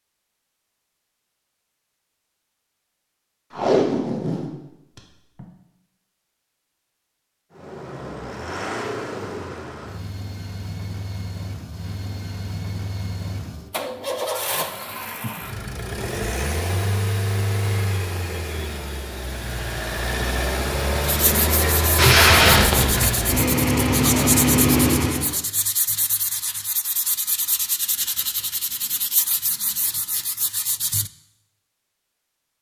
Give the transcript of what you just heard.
(no speech)